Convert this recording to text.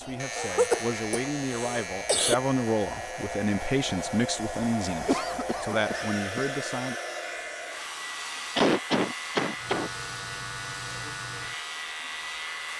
we have said, was awaiting the arrival of Savonarola with an impatience mixed with uneasiness, so that when he heard the sound